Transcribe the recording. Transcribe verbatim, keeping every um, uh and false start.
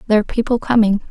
There are people coming.